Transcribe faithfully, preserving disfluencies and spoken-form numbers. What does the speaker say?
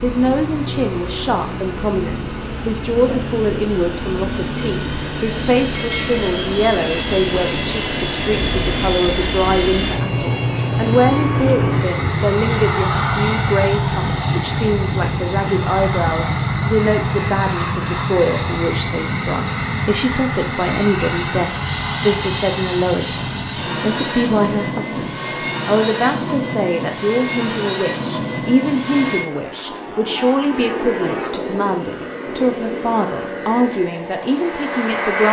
His nose and chin were sharp and prominent, his jaws had fallen inwards from loss of teeth, his face was shrivelled and yellow save where the cheeks were streaked with the colour of a dry winter apple, and where his beard had been there lingered yet a few grey tufts which seemed, like the ragged eyebrows, to denote the badness of the soil from which they sprung. "If she profits by anybody's death," this was said in a lower tone, "let it be by her husband's." I was about to say that all hinting a wish, even hinting a wish, would surely be equivalent to commanding, to her father, arguing that even taking it for granted